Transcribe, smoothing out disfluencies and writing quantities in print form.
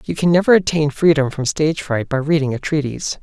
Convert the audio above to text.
You can never attain freedom from stage fright by reading a treatise.